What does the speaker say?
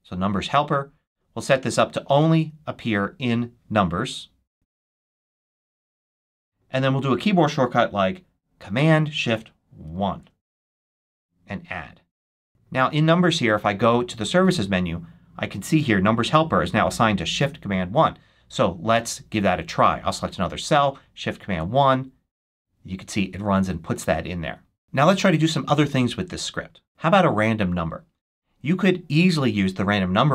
So Numbers Helper. We'll set this up to only appear in Numbers. And then we'll do a keyboard shortcut like Command-Shift-1 and add. Now in Numbers here, if I go to the Services menu, I can see here Numbers Helper is now assigned to Shift-Command-1. So let's give that a try. I'll select another cell, Shift-Command-1. You can see it runs and puts that in there. Now let's try to do some other things with this script. How about a random number? You could easily use the random number